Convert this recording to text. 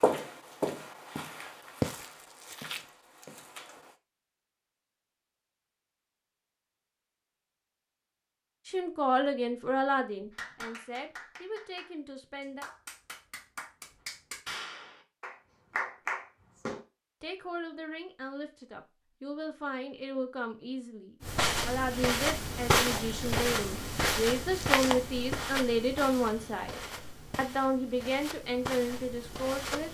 Called again for Aladdin and said he would take him to Take hold of the ring and lift it up. You will find it will come easily. Aladdin did as the magician told him, raised the stone with ease and laid it on one side. Sat down, he began to enter into discourse with